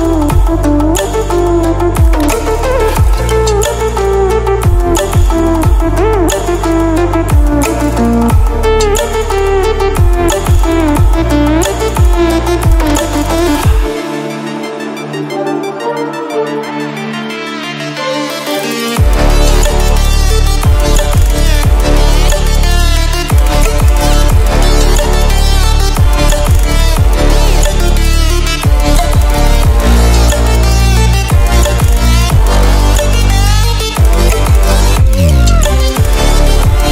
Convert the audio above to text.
(no speech)